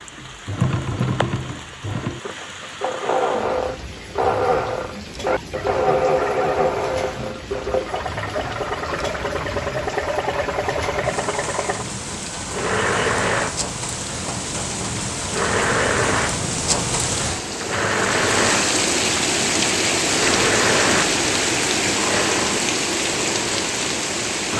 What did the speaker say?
(no speech)